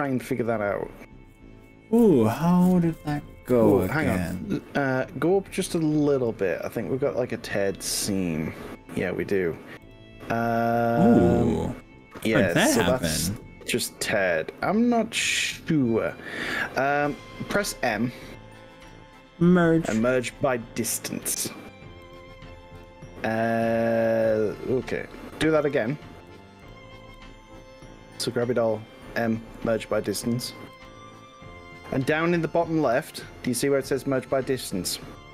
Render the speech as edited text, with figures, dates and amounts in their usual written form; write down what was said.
try and figure that out. Ooh, how did that go again? Hang on. Go up just a little bit. I think we've got like a TED seam. Yeah, we do. Ooh. Yeah, so that's just TED. I'm not sure. Press M. Merge. And merge by distance. Okay. Do that again. So grab it all. M, merge by distance. And down in the bottom left, do you see where it says merge by distance?